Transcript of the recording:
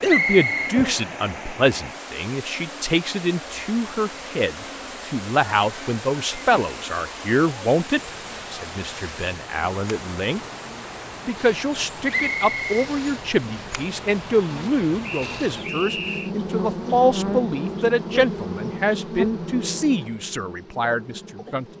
It'll be a deuced unpleasant thing if she takes it into her head to let out when those fellows are here, won't it?" said Mr. Ben Allen at length. "Because you'll stick it up over your chimney-piece and delude your visitors into the false belief that a gentleman has been to see you, sir," replied Mr. Gunther.